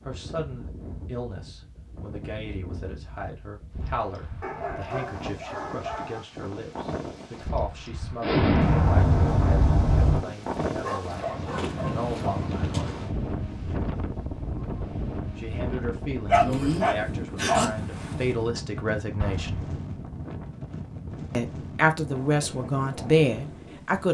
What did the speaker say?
Her sudden illness, when the gaiety was at its height, her pallor, the handkerchief she crushed against her lips, the cough she smothered under the black head kept playing piano loud, and all along my heart. She handed her feelings over to the actors with a kind of fatalistic resignation. After the rest were gone to bed, I could